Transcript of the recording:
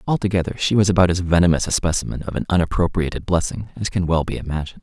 Altogether, she was about as venomous a specimen of an unappropriated blessing as can well be imagined.